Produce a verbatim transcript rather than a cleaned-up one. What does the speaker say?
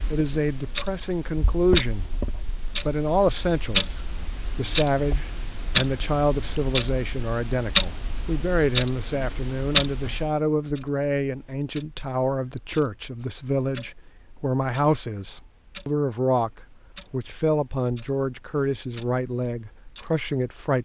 It is a depressing conclusion, but in all essentials, the savage and the child of civilization are identical. We buried him this afternoon under the shadow of the gray and ancient tower of the church of this village where my house is. A boulder of rock which fell upon George Curtis's right leg, crushing it frightfully.